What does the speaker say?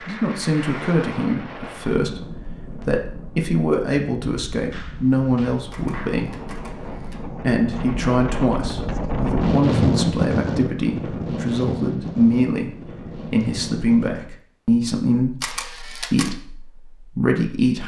It did not seem to occur to him at first that if he were able to escape, no one else would be. And he tried twice, with a wonderful display of activity which resulted merely in his slipping back. Something here. Ready, eat.